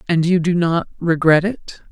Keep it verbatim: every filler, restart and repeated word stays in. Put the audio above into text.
And you do not regret it?